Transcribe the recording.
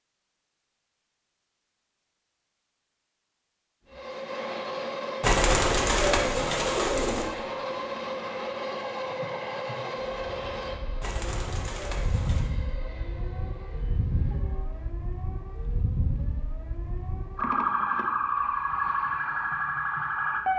(no speech)